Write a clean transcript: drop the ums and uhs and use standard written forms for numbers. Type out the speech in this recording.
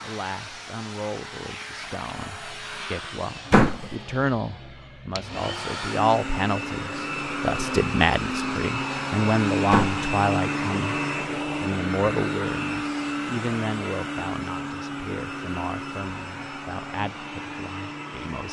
laughed unrollable as the stone. Yet one, eternal, must also be all penalties. Thus did madness breathe. And when the long twilight cometh, and the mortal weariness, even then wilt thou not disappear from our firmament, thou advocate of life, be most